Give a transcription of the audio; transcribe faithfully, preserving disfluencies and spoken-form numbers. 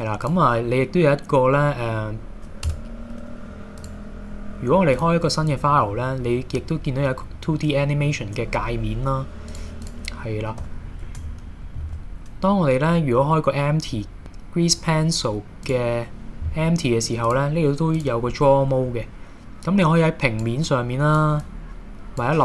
係啦，咁啊，你亦都有一個咧誒、呃，如果我哋開一個新嘅 file 咧，你亦都見到有一個 two D animation 嘅界面啦，係啦。當我哋咧如果開個 empty grease pencil 嘅 empty 嘅時候咧，呢度都有個 draw mode 嘅，咁你可以喺平面上面啦，或者立